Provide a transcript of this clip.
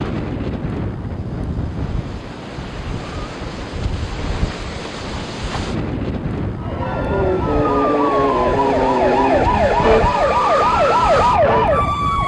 (no speech)